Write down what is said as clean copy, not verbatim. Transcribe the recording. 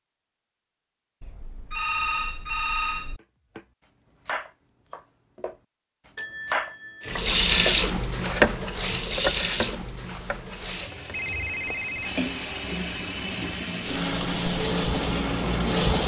(no speech)